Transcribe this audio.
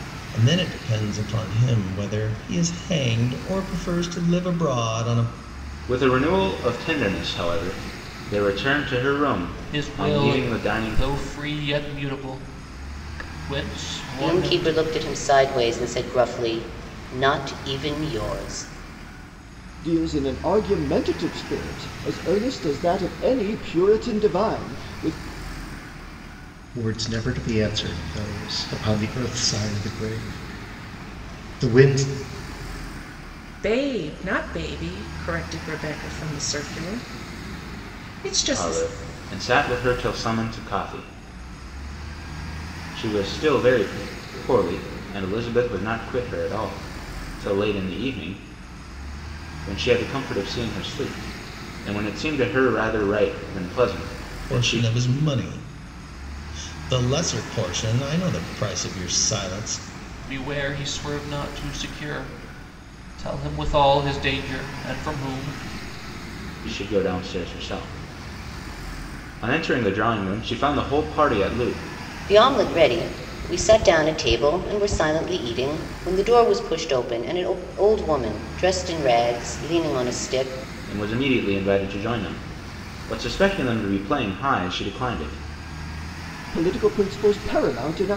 and then it depends upon him whether he is hanged or prefers to live abroad on a... With a renewal of tenderness, however, they returned to her room, his will, leaving the dining... though free yet mutable, whence... The innkeeper looked at him sideways and said gruffly, "Not even yours." Deals in an argumentative spirit, as earnest as that of any Puritan divine, with... Words never to be answered, those upon the earth side of the grave. The wind... Babe, not baby, corrected Rebecca from the circular. It's just... Olive, and sat with her till summoned to coffee. She was still very poorly, and Elizabeth would not quit her at all, till late in the evening, when she had the comfort of seeing her sleep, and when it seemed to her rather right than pleasant. Portion of his money. The lesser portion, I know the price of your silence. Beware he swerve not too secure. Tell him withal his danger, and from whom. He should go downstairs herself. On entering the drawing room, she found the whole party at loo. The omelette ready. We sat down at table and were silently eating when the door was pushed open and an old woman, dressed in rags, leaning on a stick, and was immediately invited to join them. But suspecting them to be playing high, she declined it. Political principles paramount in